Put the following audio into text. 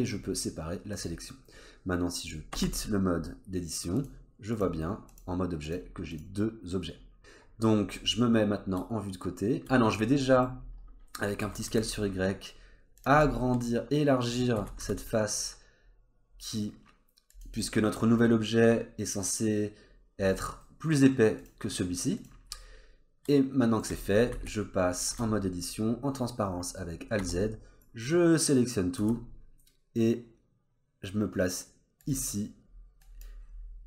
et je peux séparer la sélection. Maintenant, si je quitte le mode d'édition, je vois bien en mode objet que j'ai 2 objets. Donc, je me mets maintenant en vue de côté. Ah non, je vais déjà, avec un petit scale sur Y, agrandir, élargir cette face qui, puisque notre nouvel objet est censé être plus épais que celui-ci. Et maintenant que c'est fait, je passe en mode édition, en transparence avec Alt-Z, je sélectionne tout et je me place ici